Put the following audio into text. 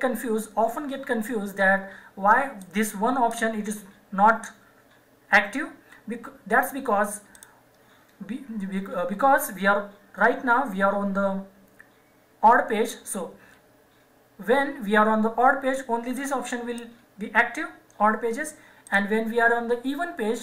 often get confused that why this one option it is not active. That's because we are right now we are on the odd page. So when we are on the odd page, only this option will be active, odd pages, and when we are on the even page,